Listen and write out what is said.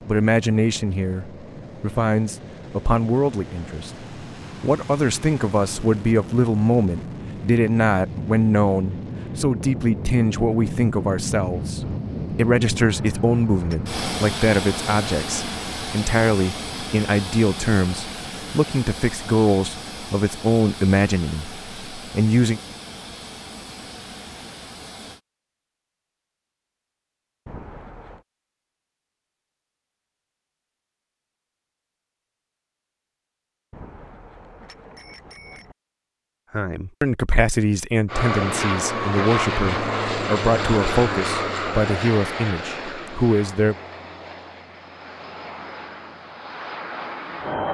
But imagination here refines upon worldly interest. What others think of us would be of little moment, did it not, when known, so deeply tinge what we think of ourselves. It registers its own movement, like that of its objects, entirely in ideal terms, looking to fix goals of its own imagining, and using certain capacities and tendencies in the worshipper are brought to a focus by the hero's image, who is their